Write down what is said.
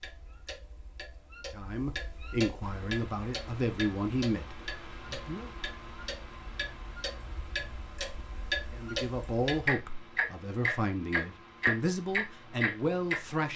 Time, inquiring about it of everyone he met. And to give up all hope of ever finding it. Invisible and well thrashed